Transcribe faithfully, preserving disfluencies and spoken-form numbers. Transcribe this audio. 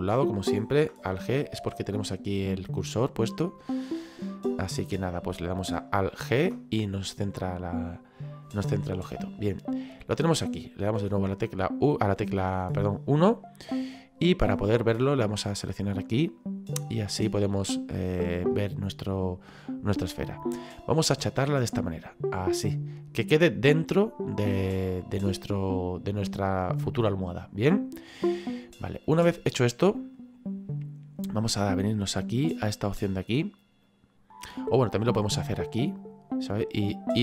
lado, como siempre, al G, es porque tenemos aquí el cursor puesto. Así que nada, pues le damos a, al G y nos centra, la, nos centra el objeto. Bien, lo tenemos aquí. Le damos de nuevo a la tecla U, a la tecla, perdón, uno. Y para poder verlo le vamos a seleccionar aquí y así podemos eh, ver nuestro, nuestra esfera. Vamos a achatarla de esta manera, así, que quede dentro de, de, nuestro, de nuestra futura almohada. Bien, vale, una vez hecho esto, vamos a venirnos aquí, a esta opción de aquí. O bueno, también lo podemos hacer aquí, ¿sabes? Y, y